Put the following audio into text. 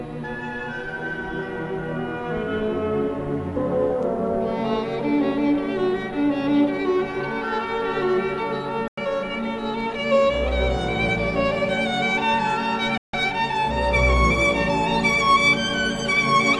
(no speech)